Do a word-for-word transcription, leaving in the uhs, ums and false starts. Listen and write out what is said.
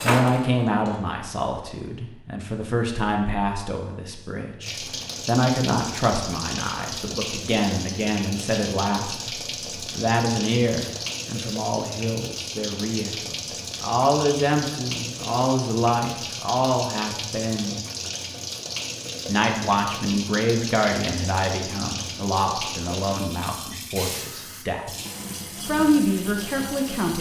And then I came out of my solitude, and for the first time passed over this bridge. Then I could not trust mine eyes, but looked again and again, and said at last, that is near, and from all hills there rear. All is empty, all is alike, all hath been. Night watchman, grave guardian had I become, aloft in the lone mountain fortress of death. Brownie Beaver carefully counted